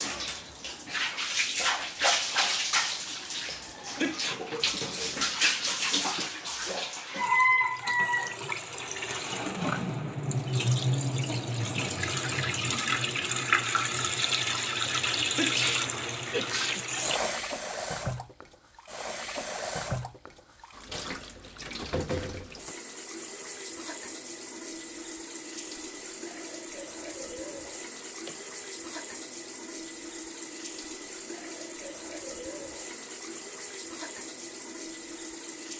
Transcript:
(no speech)